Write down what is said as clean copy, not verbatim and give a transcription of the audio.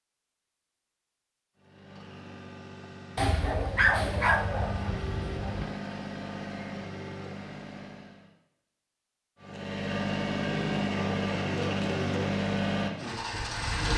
(no speech)